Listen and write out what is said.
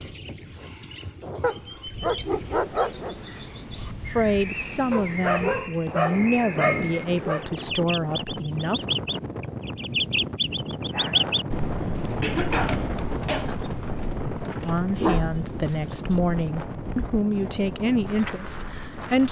Afraid some of them would never be able to store up enough. On hand the next morning, whom you take any interest, and